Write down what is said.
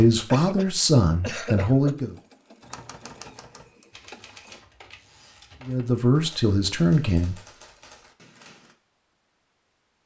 is Father, Son, and Holy Ghost. Read the verse till his turn came.